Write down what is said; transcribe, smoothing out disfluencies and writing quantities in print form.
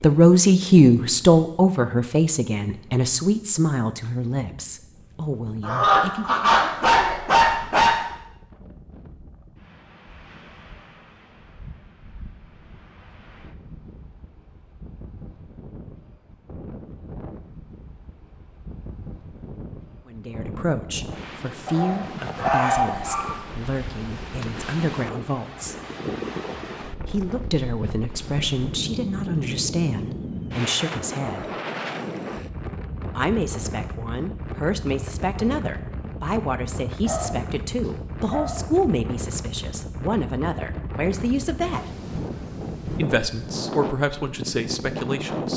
The rosy hue stole over her face again, and a sweet smile to her lips. Oh, William, if you... dared approach, for fear of the basilisk lurking in its underground vaults. He looked at her with an expression she did not understand, and shook his head. I may suspect one, Hurst may suspect another. Bywater said he suspected two. The whole school may be suspicious, one of another. Where's the use of that? Investments, or perhaps one should say speculations.